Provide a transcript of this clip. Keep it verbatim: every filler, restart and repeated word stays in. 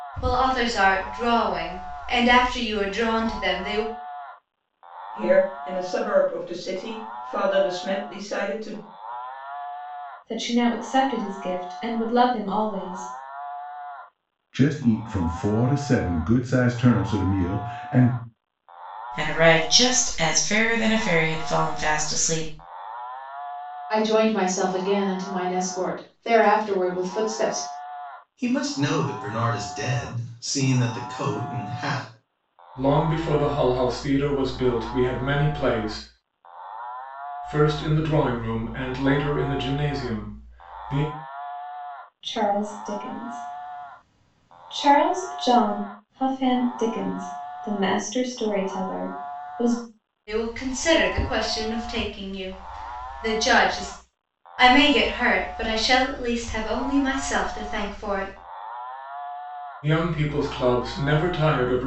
while others are drawing, and after you are drawn to them, they will... Here, in a suburb of the city, Father De Smet decided to... that she now accepted his gift and would love him always. Just eat from four to seven good-sized turnips at a meal, and... and arrived just as Fairer than a Fairy had fallen fast asleep. I joined myself again unto mine escort, there afterward with footsteps. He must know that Bernard is dead, seeing that the coat and hat... Long before the Hull House Theatre was built, we had many plays. First in the drawing room, and later in the gymnasium. The... Charles Dickens. Charles John Huffam Dickens, the master storyteller, was... They will consider the question of taking you. The judge is... I may get hurt, but I shall at least have only myself to thank for it. Young people's clubs never tired of